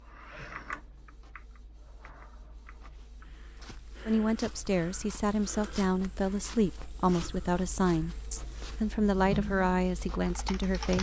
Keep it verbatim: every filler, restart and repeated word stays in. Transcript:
When he went upstairs he sat himself down and fell asleep almost without a sign. Then from the light of her eye as he glanced into her face